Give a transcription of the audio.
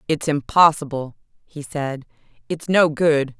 "It's impossible," he said. "It's no good.